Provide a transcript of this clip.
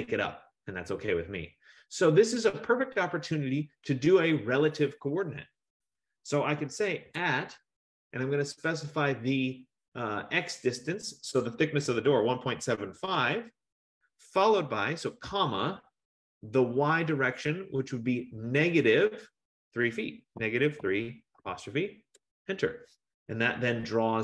it up, and that's okay with me. So this is a perfect opportunity to do a relative coordinate. So I could say at, and I'm going to specify the X distance, so the thickness of the door, 1.75, followed by, so comma, the Y direction, which would be -3 feet, -3 apostrophe, enter. And that then draws